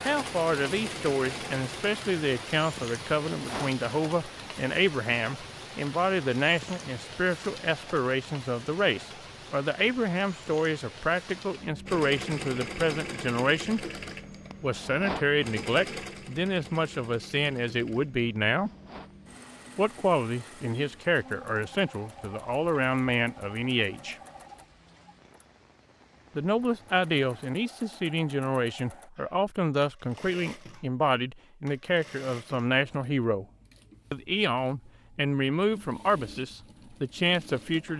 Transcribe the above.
How far do these stories, and especially the accounts of the covenant between Jehovah and Abraham, embody the national and spiritual aspirations of the race? Are the Abraham stories a practical inspiration to the present generation? Was sanitary neglect then as much of a sin as it would be now? What qualities in his character are essential to the all-around man of any age? The noblest ideals in each succeeding generation are often thus concretely embodied in the character of some national hero. With Eon and removed from Arbaces, the chance of future